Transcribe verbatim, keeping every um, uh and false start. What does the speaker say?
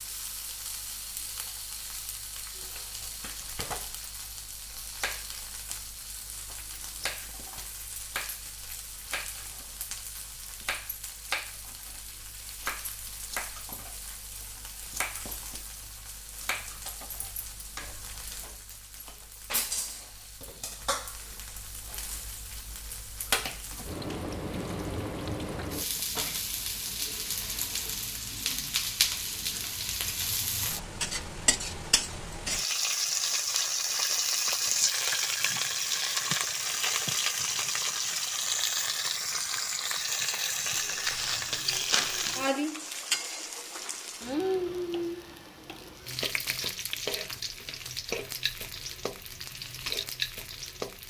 (no speech)